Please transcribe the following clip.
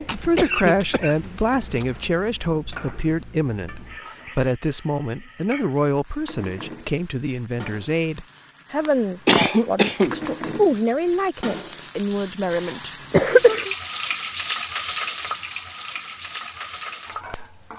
Further crash and blasting of cherished hopes appeared imminent. But at this moment, another royal personage came to the inventor's aid. Heavens, what an extraordinary likeness! Inward merriment.